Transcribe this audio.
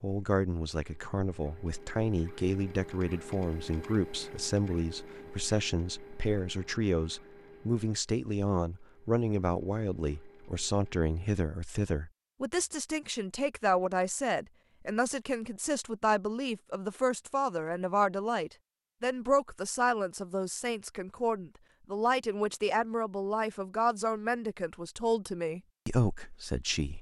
whole garden was like a carnival, with tiny, gaily decorated forms in groups, assemblies, processions, pairs or trios, moving stately on, running about wildly, or sauntering hither or thither. With this distinction take thou what I said, and thus it can consist with thy belief of the first Father and of our delight. Then broke the silence of those saints concordant, the light in which the admirable life of God's own mendicant was told to me. The oak, said she,